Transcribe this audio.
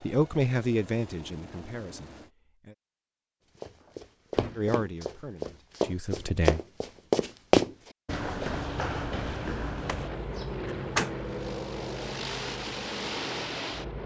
The oak may have the advantage in the comparison, and the superiority of permanent youth of today.